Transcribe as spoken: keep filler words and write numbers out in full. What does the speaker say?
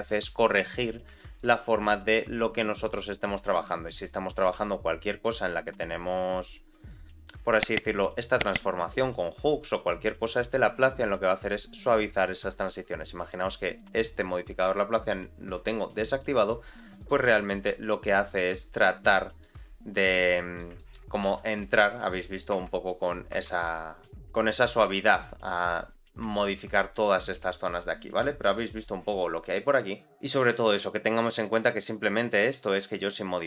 es corregir la forma de lo que nosotros estemos trabajando. Y si estamos trabajando cualquier cosa en la que tenemos, por así decirlo, esta transformación con hooks o cualquier cosa, este Laplacian lo que va a hacer es suavizar esas transiciones. Imaginaos que este modificador Laplacian lo tengo desactivado, pues realmente lo que hace es tratar de como entrar, habéis visto, un poco con esa, con esa suavidad a modificar todas estas zonas de aquí, ¿vale? Pero habéis visto un poco lo que hay por aquí y sobre todo eso, que tengamos en cuenta que simplemente esto es que yo sin modificar